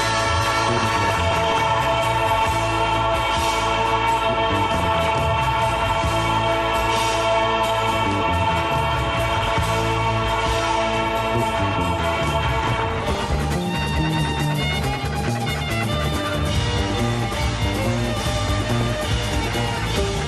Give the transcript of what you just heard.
(no speech)